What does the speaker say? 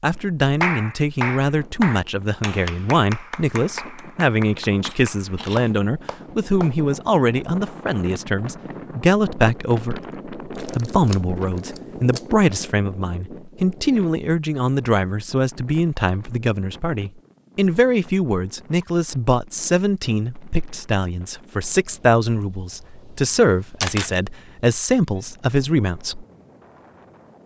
After dining and taking rather too much of the Hungarian wine, Nicholas, having exchanged kisses with the landowner, with whom he was already on the friendliest terms, galloped back over abominable roads in the brightest frame of mind, continually urging on the driver so as to be in time for the governor's party. In very few words, Nicholas bought 17 picked stallions for 6,000 rubles, to serve, as he said, as samples of his remounts.